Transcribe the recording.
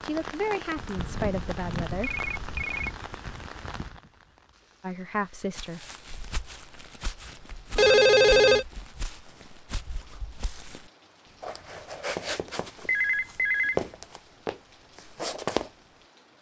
She looked very happy in spite of the bad weather. By her half-sister.